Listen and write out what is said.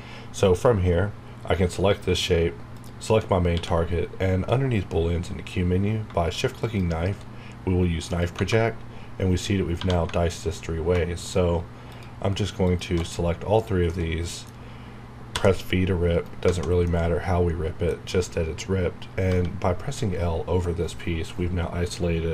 So from here, I can select this shape, select my main target, and underneath booleans in the Q menu, by shift-clicking knife, we will use knife project, and we see that we've now diced this 3 ways. So I'm just going to select all 3 of these, press V to rip. Doesn't really matter how we rip it, just that it's ripped. And by pressing L over this piece, we've now isolated